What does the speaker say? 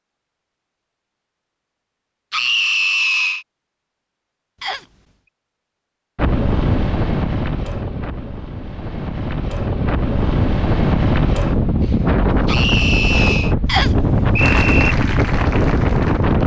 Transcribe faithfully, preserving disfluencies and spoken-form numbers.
(no speech)